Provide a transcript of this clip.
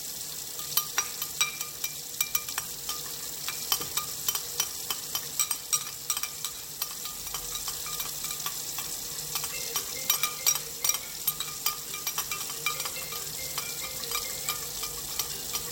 (no speech)